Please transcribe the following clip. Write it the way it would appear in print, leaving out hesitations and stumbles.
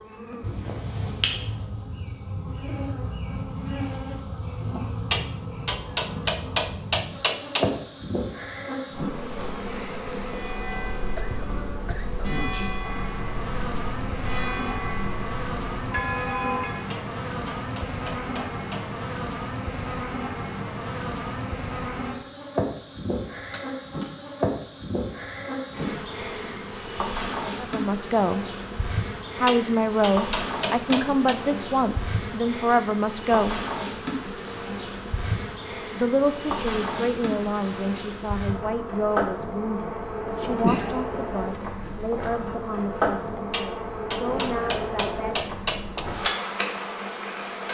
Never must go. How is my row? I can come but this once, then forever must go. The little sister was greatly alarmed when she saw her white roe was wounded. She washed off the blood, laid herbs upon the place, and said, "Go now to thy bed."